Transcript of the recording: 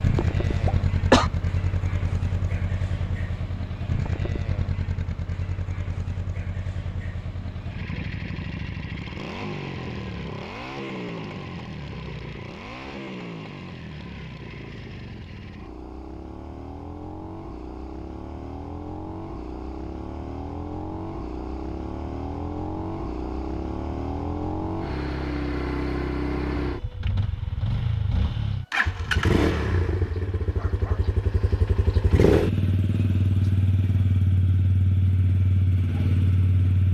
(no speech)